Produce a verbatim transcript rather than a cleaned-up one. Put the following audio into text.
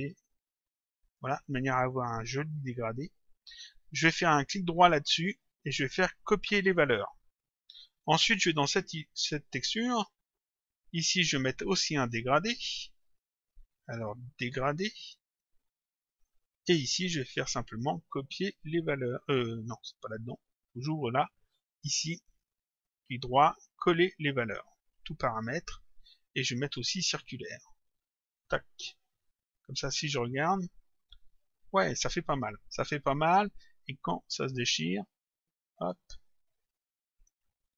Voilà, de manière à avoir un joli dégradé. Je vais faire un clic droit là-dessus et je vais faire copier les valeurs. Ensuite, je vais dans cette, cette texture. Ici, je vais mettre aussi un dégradé. Alors, dégradé. Et ici, je vais faire simplement copier les valeurs. Euh, non, c'est pas là-dedans. J'ouvre là. Ici, clic droit, coller les valeurs. Tout paramètre. Et je vais mettre aussi circulaire. Tac. Comme ça, si je regarde. Ouais, ça fait pas mal. Ça fait pas mal. Et quand ça se déchire, hop.